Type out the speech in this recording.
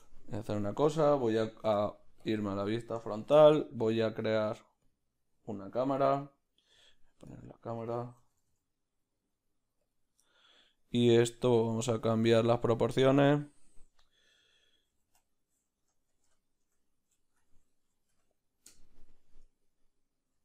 Voy a hacer una cosa, voy a irme a la vista frontal, voy a crear una cámara, poner la cámara y esto vamos a cambiar las proporciones.